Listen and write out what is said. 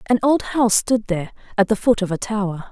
An old house stood there, at the foot of a tower.